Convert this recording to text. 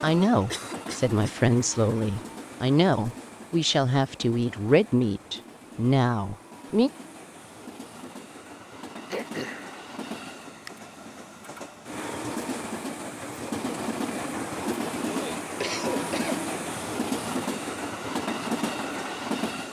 "I know," said my friend slowly. "I know. We shall have to eat red meat. Now. Meat?"